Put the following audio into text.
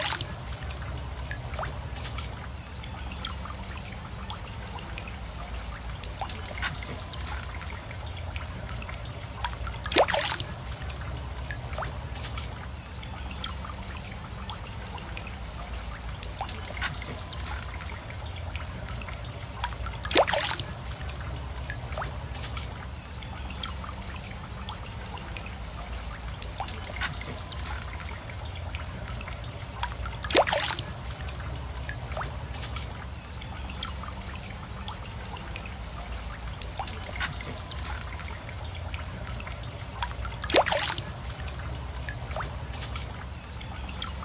(no speech)